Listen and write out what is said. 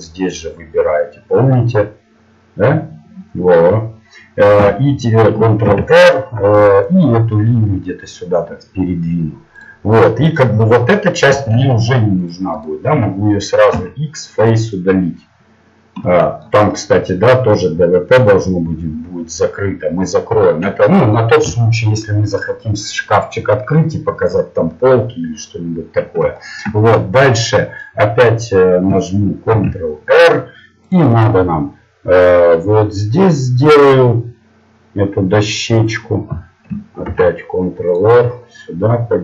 здесь же выбираете, помните, да? Вот. И Ctrl-R, и эту линию где-то сюда так передвину. Вот. И как бы вот эта часть мне уже не нужна будет, да? Могу ее сразу X-Face удалить. Там, кстати, да, тоже DVP должно будет закрыто. Мы закроем. Это на тот случай, если мы захотим шкафчик открыть и показать там полки или что-нибудь такое. Вот. Дальше опять нажму Ctrl-R. И надо нам вот здесь сделаю эту дощечку. Опять Ctrl-R. Сюда.